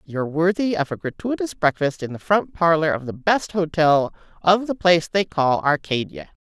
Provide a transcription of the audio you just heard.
You're worthy of a gratuitous breakfast in the front parlor of the best hotel of the place they call Arcadia.